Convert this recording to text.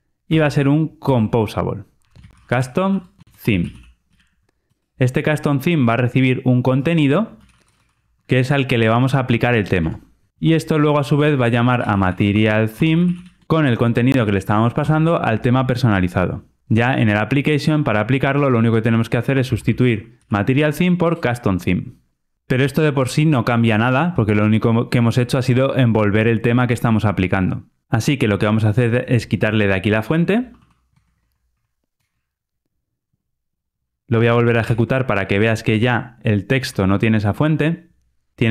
y va a ser un composable. Custom theme. Este custom theme va a recibir un contenido que es al que le vamos a aplicar el tema. Y esto luego a su vez va a llamar a material theme con el contenido que le estábamos pasando al tema personalizado. Ya en el application, para aplicarlo, lo único que tenemos que hacer es sustituir material theme por custom theme. Pero esto de por sí no cambia nada, porque lo único que hemos hecho ha sido envolver el tema que estamos aplicando. Así que lo que vamos a hacer es quitarle de aquí la fuente. Lo voy a volver a ejecutar para que veas que ya el texto no tiene esa fuente.